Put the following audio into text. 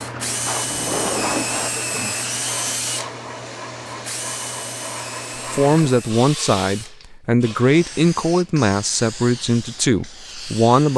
forms at one side, and the great inchoate mass separates into two, one